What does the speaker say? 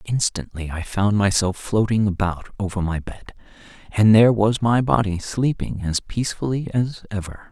Instantly I found myself floating about over my bed, and there was my body sleeping as peacefully as ever.